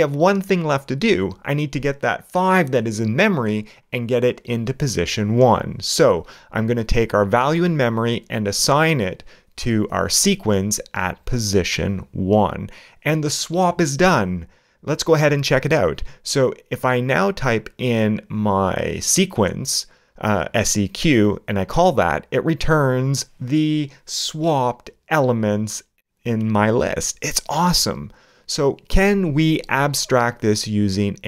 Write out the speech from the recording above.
I have one thing left to do. I need to get that 5 that is in memory and get it into position 1. So I'm going to take our value in memory and assign it to our sequence at position 1. And the swap is done. Let's go ahead and check it out. So if I now type in my sequence, SEQ, and I call that, it returns the swapped elements in my list. It's awesome. So can we abstract this using